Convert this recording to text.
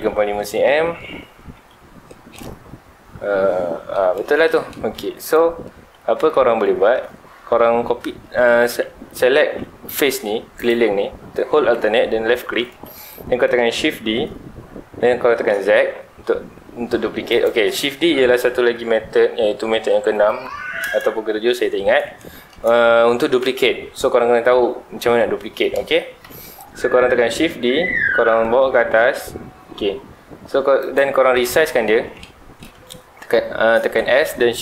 3.5 cm. Betul lah tu. Okay, so apa korang boleh buat, korang copy, select face ni, keliling ni, hold alternate dan left click, dan kau tekan shift D, dan kau tekan Z untuk duplicate. Okay, shift D ialah satu lagi method, iaitu method yang ke-6 ataupun ke-7, saya tak ingat, untuk duplicate. So korang kena tahu macam mana nak duplicate. Okay, so korang tekan shift D, korang bawa ke atas. Okay, so dan korang resizekan dia, tekan S dan